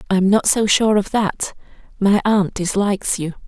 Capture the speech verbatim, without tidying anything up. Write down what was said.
I'm not so sure of that. My aunt dislikes you.